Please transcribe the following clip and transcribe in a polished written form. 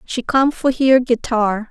She come for hear guitar.